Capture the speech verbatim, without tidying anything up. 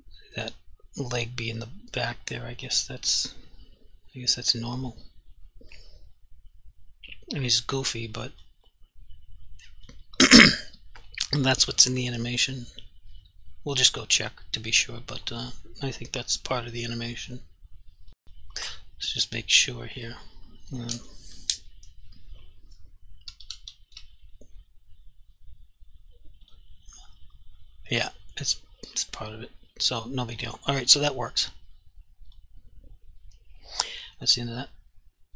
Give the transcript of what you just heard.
that leg be in the back there. I guess that's I guess that's normal. I mean, it's goofy, but that's what's in the animation. We'll just go check to be sure, but uh, I think that's part of the animation. Let's just make sure here. Um, yeah, it's, it's part of it, so no big deal. Alright, so that works. That's the end of that.